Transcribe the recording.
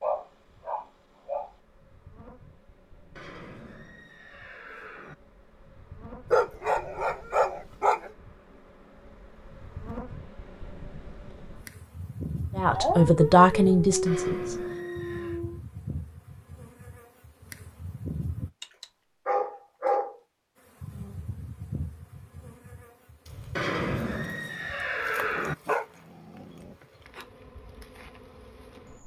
Out over the darkening distances.